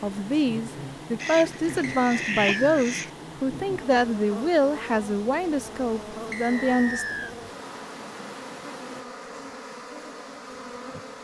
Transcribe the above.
Of these, the first is advanced by those who think that the will has a wider scope than the understanding.